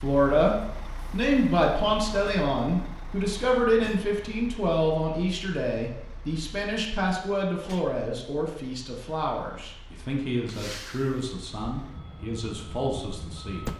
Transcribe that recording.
Florida, named by Ponce de Leon, who discovered it in 1512 on Easter Day, the Spanish Pascua de Flores, or Feast of Flowers. You think he is as true as the sun? He is as false as the sea.